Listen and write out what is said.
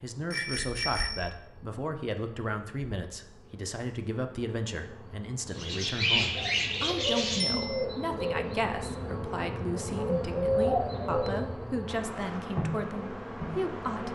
His nerves were so shocked that, before he had looked around 3 minutes, he decided to give up the adventure and instantly return home. I don't know. Nothing, I guess, replied Lucy indignantly. Papa, who just then came toward them. You ought